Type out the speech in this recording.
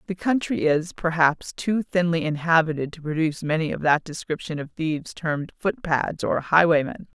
The country is, perhaps, too thinly inhabited to produce many of that description of thieves termed footpads or highwaymen.